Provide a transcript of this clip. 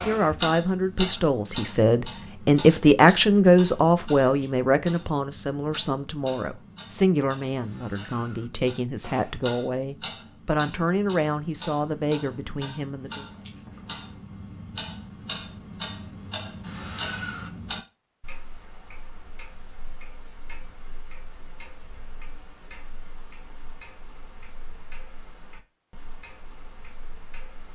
"Here are 500 pistoles," he said, "and if the action goes off well you may reckon upon a similar sum to morrow." "Singular man!" muttered Gondy, taking his hat to go away. But on turning around he saw the beggar between him and the door.